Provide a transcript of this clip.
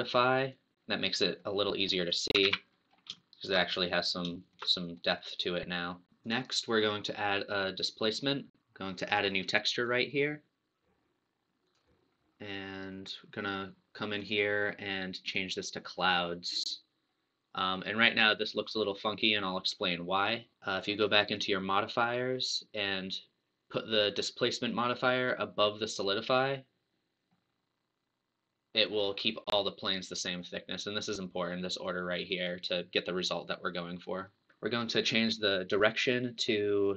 That makes it a little easier to see because it actually has some depth to it now. Next, we're going to add a displacement. Going to add a new texture right here. And we're gonna come in here and change this to clouds. And right now this looks a little funky, and I'll explain why. If you go back into your modifiers and put the displacement modifier above the solidify, it will keep all the planes the same thickness, and this is important, this order right here, to get the result that we're going for. We're going to change the direction to